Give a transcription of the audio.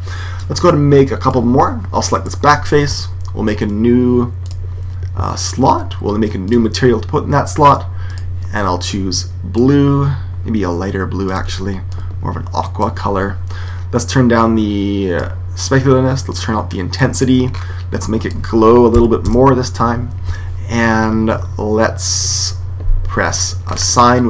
Let's go ahead and make a couple more. I'll select this back face. We'll make a new slot. We'll make a new material to put in that slot, and I'll choose blue, maybe a lighter blue actually, more of an aqua color. Let's turn down the specularness. Let's turn up the intensity. Let's make it glow a little bit more this time, and let's press assign